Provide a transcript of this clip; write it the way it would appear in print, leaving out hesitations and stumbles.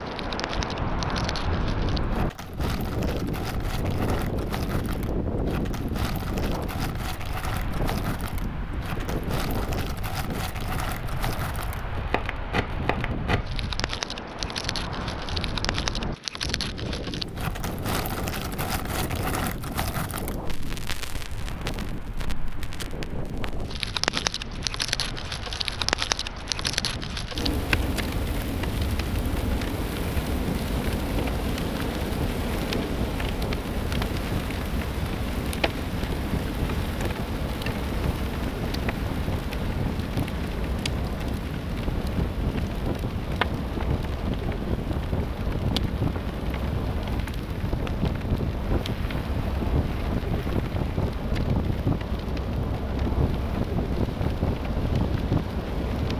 (no speech)